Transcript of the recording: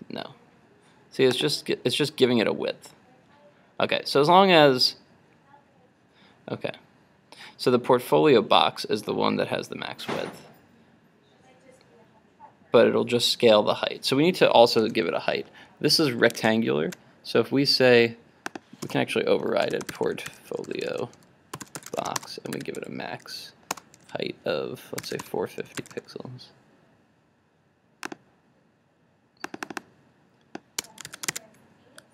No. See, it's just giving it a width. Okay, so as long as, okay, so the portfolio box is the one that has the max width, but it'll just scale the height. So we need to also give it a height. This is rectangular, so if we say, we can actually override it, portfolio box, and we give it a max height of, let's say, 450 pixels.